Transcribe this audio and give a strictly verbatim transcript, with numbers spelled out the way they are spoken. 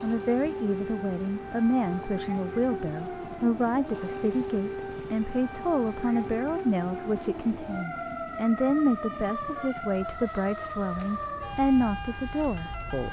On the very eve of the wedding a man pushing a wheelbarrow arrived at the city gate, and paid toll upon a barrel of nails which it contained, and then made the best of his way to the bride's dwelling, and knocked at the door.